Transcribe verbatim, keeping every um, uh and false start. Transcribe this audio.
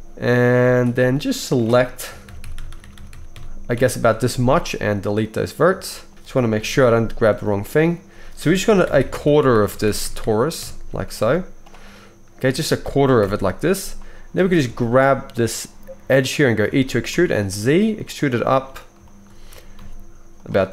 And then just select, I guess, about this much and delete those verts. Just want to make sure I don't grab the wrong thing. So we're just going to a quarter of this torus, like so. Okay, just a quarter of it like this. Then we can just grab this edge here and go E to extrude and Z, extrude it up about